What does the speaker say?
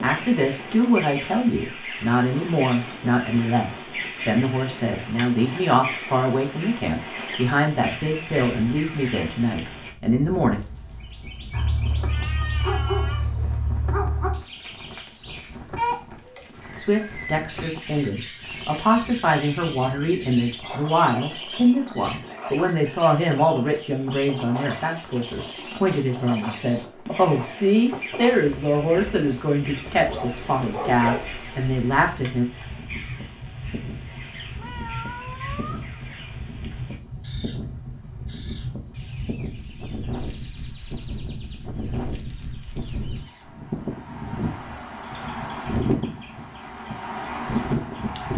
After this, do what I tell you, not any more, not any less." Then the Horse said, "Now lead me off, far away from the camp, behind that big hill, and leave me there tonight, and in the morning." Swift, dexterous fingers, apostrophizing her watery image, the while in this wise. But when they saw him, all the rich young braves on their fast horses pointed at him and said, "Oh, see, there is the horse that is going to catch the spotted calf." And they laughed at him.